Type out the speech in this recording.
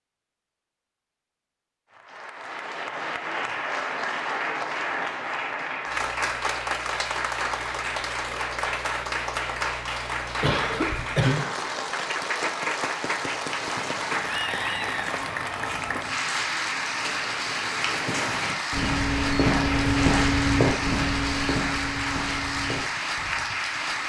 (no speech)